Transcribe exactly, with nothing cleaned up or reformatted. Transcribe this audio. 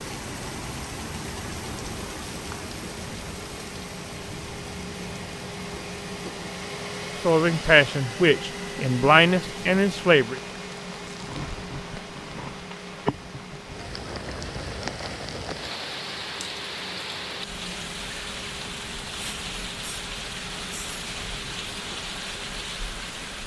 Serving passion which, in blindness and in slavery,